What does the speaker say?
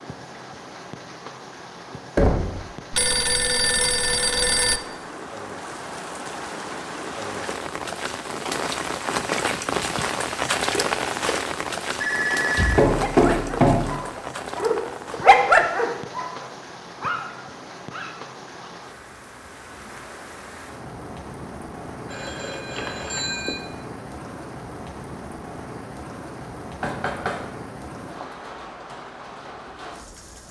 (no speech)